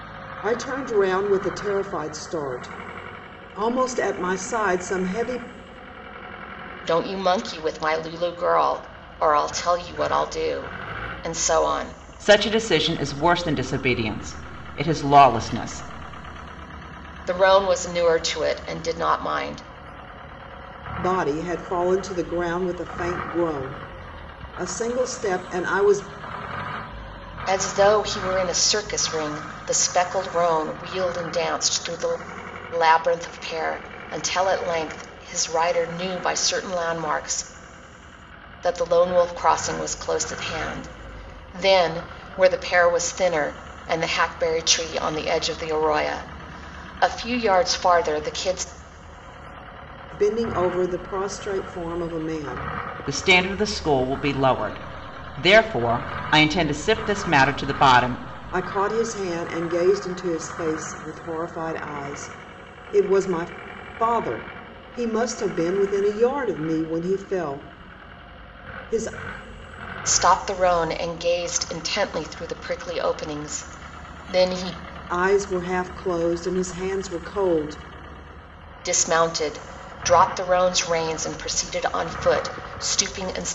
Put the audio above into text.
I turned around with a terrified start. Almost at my side, some heavy... "Don't you monkey with my Lulu girl, or I'll tell you what I'll do," and so on. Such a decision is worse than disobedience. It is lawlessness. The roan was newer to it and did not mind. Body had fallen to the ground with a faint groan. A single step and I was... As though he were in a circus ring, the speckled roan wheeled and danced through the labyrinth of care until at length his rider knew by certain landmarks that the Lone Wolf Crossing was close at hand. Then, where the pear was thinner and the hackberry tree on the edge of the arroyo, a few yards farther, the kids bending over the prostrate form of a man. The standard of the school will be lowered. Therefore, I intend to sift this matter to the bottom. I caught his hand and gazed into his face with horrified eyes. It was my father. He must have been within a yard of me when he fell. His... Stopped the roan and gazed intently through the prickly openings. Then he... Eyes were half closed and his hands were cold. Dismounted, dropped the roan's reins and proceeded on foot, stooping and